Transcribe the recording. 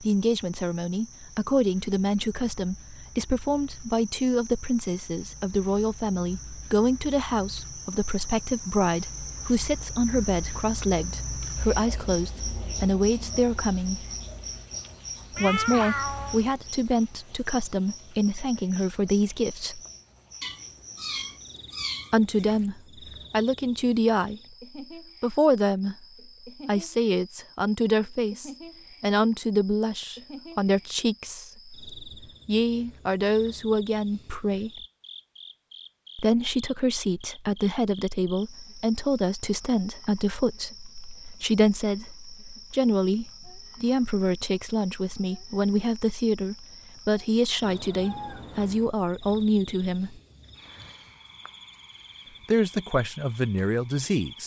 The engagement ceremony, according to the Manchu custom, is performed by 2 of the princesses of the royal family going to the house of the prospective bride, who sits on her bed cross-legged, her eyes closed, and awaits their coming. Once more, we had to bend to custom in thanking her for these gifts. Unto them I look into the eye. Before them I say it unto their face, and unto the blush on their cheeks. Ye are those who again pray. Then she took her seat at the head of the table and told us to stand at the foot. She then said, "Generally, the Emperor takes lunch with me when we have the theater, but he is shy today, as you are all new to him." There's the question of venereal disease.